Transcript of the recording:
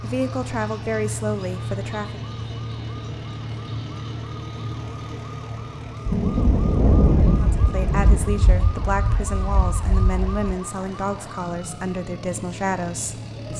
The vehicle traveled very slowly for the traffic. Contemplate at his leisure the black prison walls and the men and women selling dogs' collars under their dismal shadows.